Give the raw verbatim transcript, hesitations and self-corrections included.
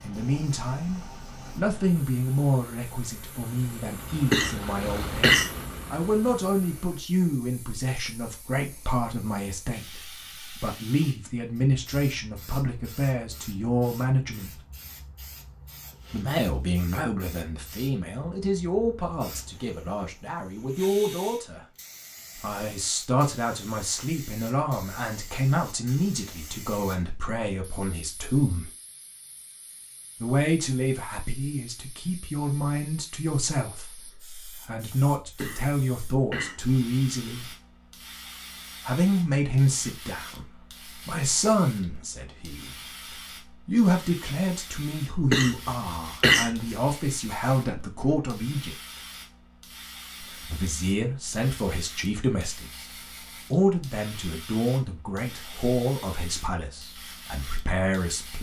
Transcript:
In the meantime, nothing being more requisite for me than ease in my old age, I will not only put you in possession of great part of my estate, but leave the administration of public affairs to your management. The male being nobler than the female, it is your part to give a large dowry with your daughter. I started out of my sleep in alarm and came out immediately to go and pray upon his tomb. The way to live happily is to keep your mind to yourself, and not to tell your thoughts too easily. Having made him sit down, "My son," said he, "you have declared to me who you are, and the office you held at the court of Egypt." The vizier sent for his chief domestics, ordered them to adorn the great hall of his palace, and prepare a